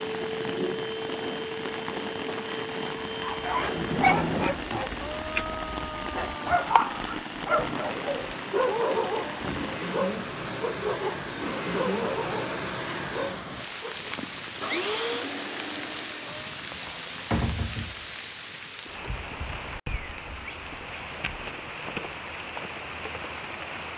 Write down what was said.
(no speech)